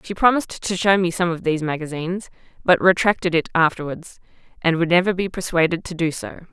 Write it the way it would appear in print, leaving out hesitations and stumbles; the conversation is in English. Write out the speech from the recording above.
She promised to show me some of these magazines, but retracted it afterwards, and would never be persuaded to do so.